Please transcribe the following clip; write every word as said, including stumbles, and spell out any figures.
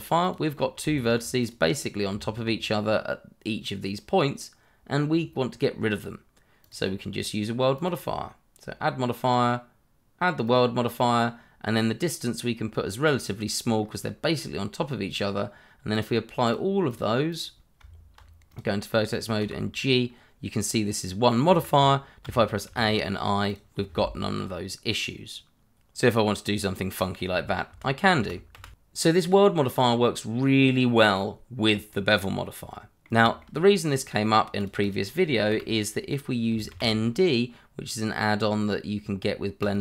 file, we've got two vertices basically on top of each other at each of these points, and we want to get rid of them. So we can just use a world modifier. So add modifier, add the world modifier, and then the distance we can put as relatively small because they're basically on top of each other. And then if we apply all of those, go into vertex mode and G, you can see this is one modifier. If I press A and I, we've got none of those issues. So if I want to do something funky like that, I can do. So this world modifier works really well with the bevel modifier. Now, the reason this came up in a previous video is that if we use N D, which is an add-on that you can get with Blender